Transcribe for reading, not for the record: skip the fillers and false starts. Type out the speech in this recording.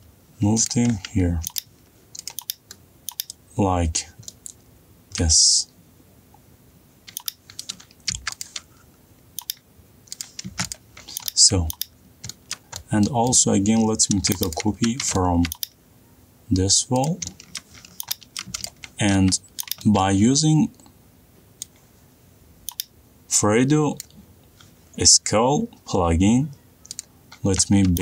move them here, like this. So, and also again, let me take a copy from this wall, and by using Fredo Scale plugin, let me